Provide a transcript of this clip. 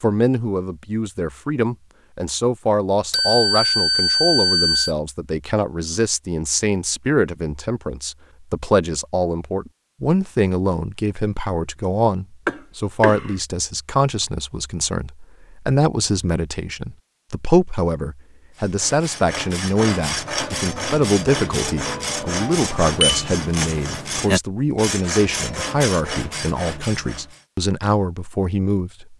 for men who have abused their freedom and so far lost all rational control over themselves that they cannot resist the insane spirit of intemperance. The pledge is all-important. One thing alone gave him power to go on, so far at least as his consciousness was concerned, and that was his meditation. The Pope, however, had the satisfaction of knowing that, with incredible difficulty, a little progress had been made towards the reorganization of the hierarchy in all countries. It was an hour before he moved.